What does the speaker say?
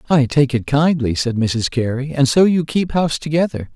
"I take it kindly," said Mrs. Carey, "and so you keep house together."